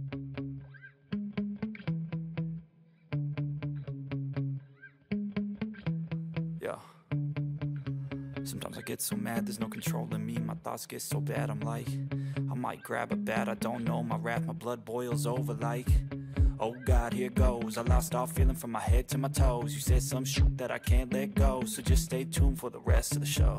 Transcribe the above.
Yeah. Sometimes I get so mad, there's no controlling me. My thoughts get so bad, I'm like, I might grab a bat, I don't know. My wrath, my blood boils over like, oh God, here goes. I lost all feeling from my head to my toes. You said some shit that I can't let go, so just stay tuned for the rest of the show.